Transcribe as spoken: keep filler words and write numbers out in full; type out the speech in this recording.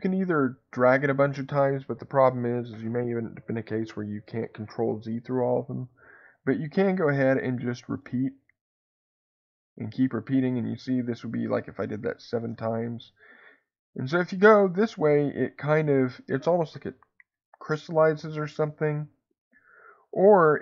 can either drag it a bunch of times, but the problem is, is you may end up in a case where you can't control Z through all of them. But you can go ahead and just repeat and keep repeating, and you see this would be like if I did that seven times. And so if you go this way, it kind of, it's almost like it crystallizes or something. Or